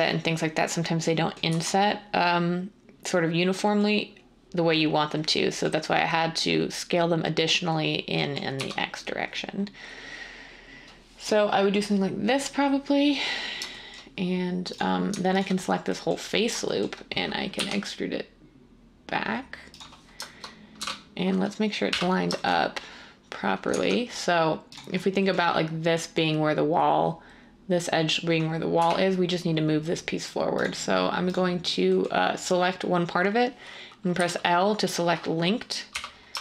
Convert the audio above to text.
and things like that, sometimes they don't inset sort of uniformly the way you want them to. So that's why I had to scale them additionally in the X direction. So I would do something like this probably. And then I can select this whole face loop and I can extrude it back. And let's make sure it's lined up properly. So if we think about like this being where the wall, this edge being where the wall is, we just need to move this piece forward. So I'm going to select one part of it and press L to select linked.